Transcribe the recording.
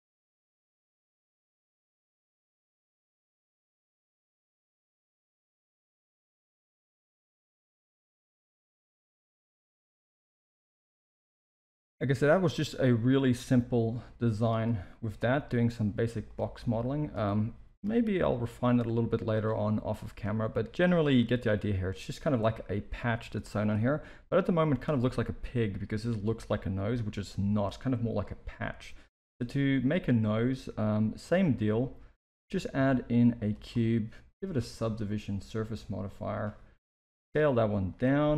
Okay, so that was just a really simple design with that, doing some basic box modeling. Maybe I'll refine it a little bit later on off of camera, but generally you get the idea here. It's just kind of like a patch that's sewn on here, but at the moment it kind of looks like a pig because this looks like a nose, which is not. It's kind of more like a patch. So to make a nose, same deal, just add in a cube, give it a subdivision surface modifier, scale that one down.